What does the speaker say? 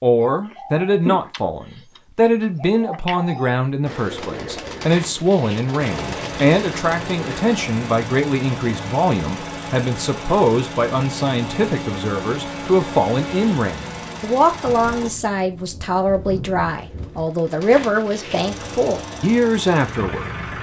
or that it had not fallen, that it had been upon the ground in the first place, and had swollen in rain, and, attracting attention by greatly increased volume, had been supposed by unscientific observers to have fallen in rain. The walk along the side was tolerably dry, although the river was bank full. Years afterward,